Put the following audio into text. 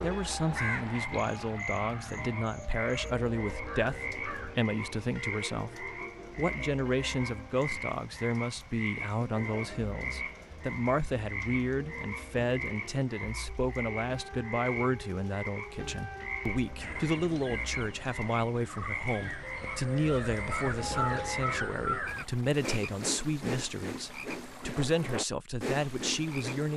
There was something in these wise old dogs that did not perish utterly with death, Emma used to think to herself. What generations of ghost dogs there must be out on those hills that Martha had reared and fed and tended and spoken a last goodbye word to in that old kitchen. A week to the little old church half a mile away from her home, to kneel there before the sunlit sanctuary, to meditate on sweet mysteries, to present herself to that which she was yearning